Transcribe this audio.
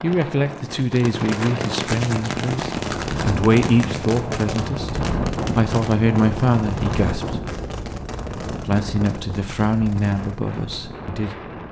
You recollect the 2 days we agreed to spend in this place, and weigh each thought pleasantest? I thought I heard my father, he gasped, glancing up to the frowning nab above us. He did.